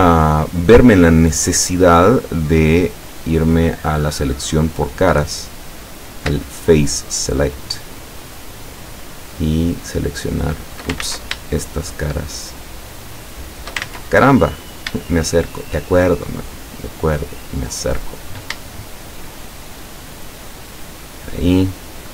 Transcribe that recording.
a verme en la necesidad de irme a la selección por caras, al Face Select, y seleccionar estas caras. Caramba, me acerco, de acuerdo, me acerco. Ahí,